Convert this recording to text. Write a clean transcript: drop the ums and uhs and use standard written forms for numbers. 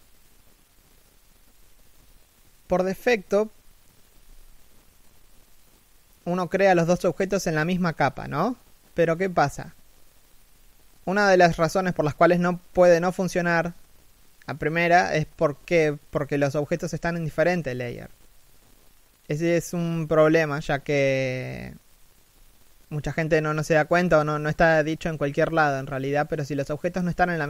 Por defecto, uno crea los dos objetos en la misma capa, ¿no? Pero ¿qué pasa? Una de las razones por las cuales no puede no funcionar la primera es porque los objetos están en diferente layer. Ese es un problema, ya que mucha gente no se da cuenta o no está dicho en cualquier lado en realidad, pero si los objetos no están en la